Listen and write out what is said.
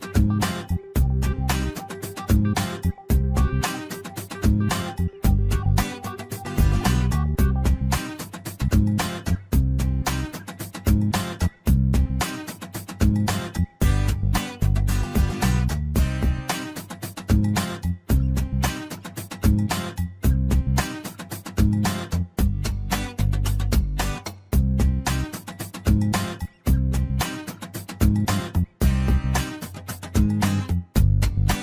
(no speech)